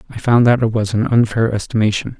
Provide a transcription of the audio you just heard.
I found that it was an unfair estimation.